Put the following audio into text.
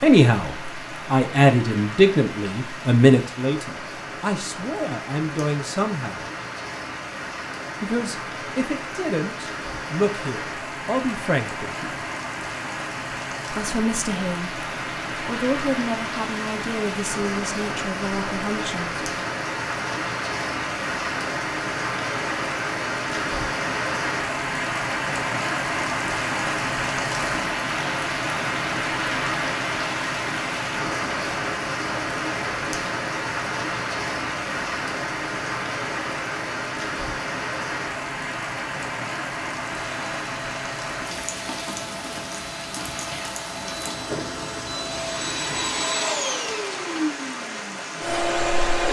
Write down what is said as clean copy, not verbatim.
Anyhow, I added indignantly a minute later, I swear I'm going somehow. Because if it didn't, look here, I'll be frank with you. As for Mr. Hill, although he had never had an idea of the serious nature of their apprehension,